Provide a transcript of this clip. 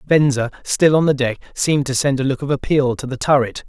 Venza, still on the deck, seemed to send a look of appeal to the turret.